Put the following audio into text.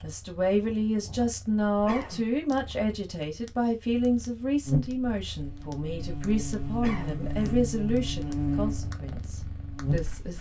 Mr. Waverley is just now too much agitated by feelings of recent emotion for me to press upon him a resolution of consequence. This is